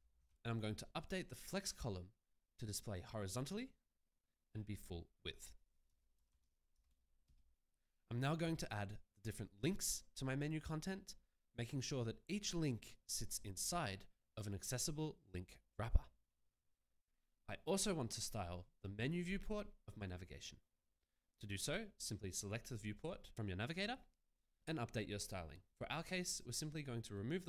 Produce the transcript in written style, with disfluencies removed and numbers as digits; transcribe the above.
And I'm going to update the flex column to display horizontally and be full width. I'm now going to add the different links to my menu content, making sure that each link sits inside of an accessible link wrapper. I also want to style the menu viewport of my navigation. To do so, simply select the viewport from your navigator and update your styling. For our case, we're simply going to remove